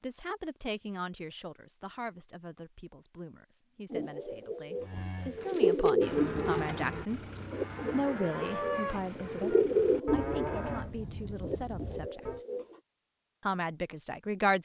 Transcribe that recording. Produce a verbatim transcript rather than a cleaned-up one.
this habit of taking onto your shoulders the harvest of other people's bloomers, he said meditatively, is growing upon you, Comrade Jackson. No, really, replied Isabel. I think you can't be too little set on the subject. Comrade Bickersdyke regards